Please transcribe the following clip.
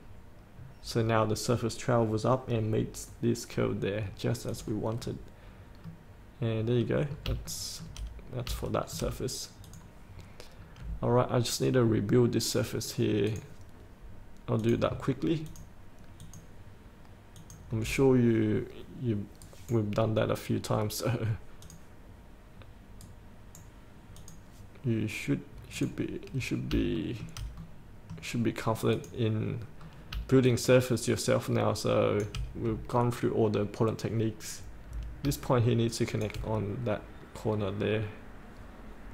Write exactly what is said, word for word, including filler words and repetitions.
So now the surface travels up and makes this curve there, just as we wanted. And there you go. That's that's for that surface. Alright, I just need to rebuild this surface here. I'll do that quickly. I'm sure you you we've done that a few times, so you should should be you should be should be confident in building surface yourself now. So we've gone through all the important techniques. This point here needs to connect on that corner there.